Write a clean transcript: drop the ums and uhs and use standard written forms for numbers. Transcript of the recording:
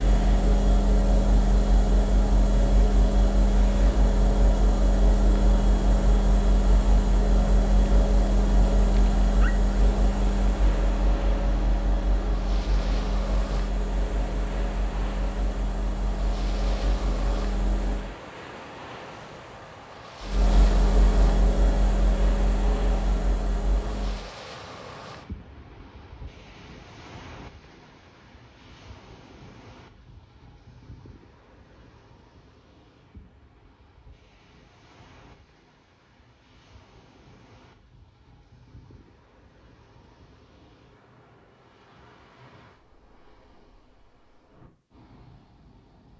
(no speech)